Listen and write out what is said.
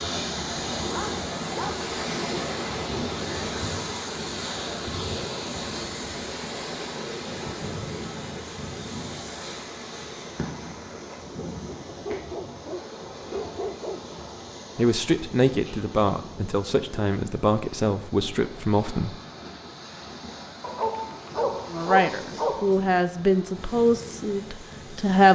They were stripped naked to the bark until such time as the bark itself was stripped from off them. A writer who has been supposed to have